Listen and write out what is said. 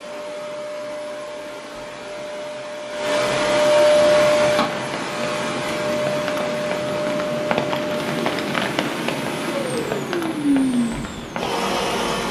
(no speech)